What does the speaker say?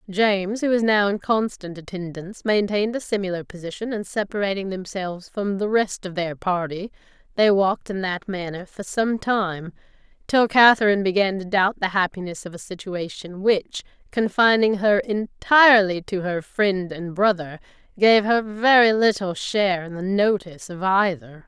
James, who was now in constant attendance, maintained a similar position, and separating themselves from the rest of their party, they walked in that manner for some time, till Catherine began to doubt the happiness of a situation which, confining her entirely to her friend and brother, gave her very little share in the notice of either.